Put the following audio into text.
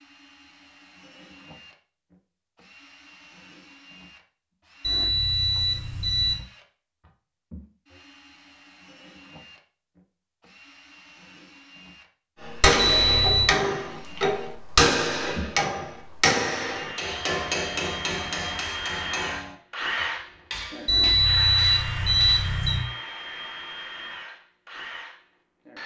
Right.